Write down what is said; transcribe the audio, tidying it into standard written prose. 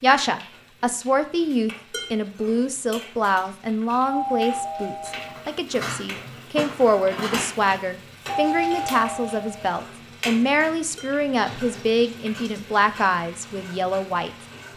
Yasha, a swarthy youth in a blue silk blouse and long lace boots, like a gypsy, came forward with a swagger, fingering the tassels of his belt, and merrily screwing up his big, impudent black eyes with yellow white.